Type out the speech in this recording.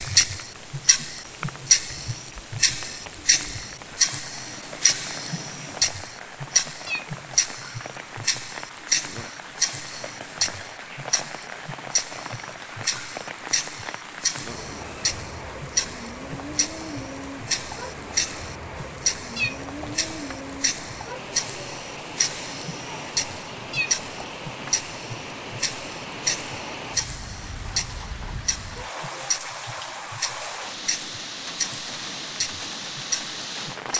(no speech)